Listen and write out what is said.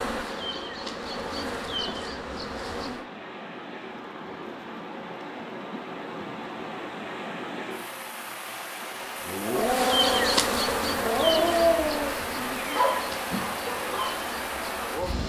(no speech)